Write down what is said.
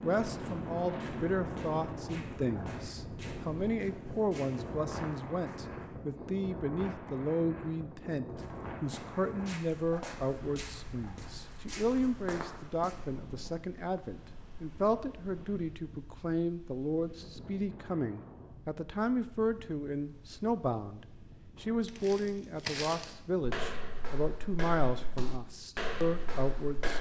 Rest from all bitter thoughts and things. How many a poor one's blessings went With thee beneath the low green tent, Whose curtain never outward swings. She early embraced the doctrine of the second advent, And felt it her duty to proclaim the Lord's speedy coming. At the time referred to in Snowbound, she was boarding at the Rocks village, about 2 miles from us. Outward